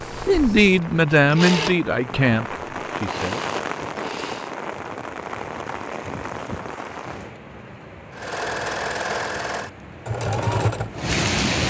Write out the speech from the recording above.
"Indeed, madame, indeed I can't," she said.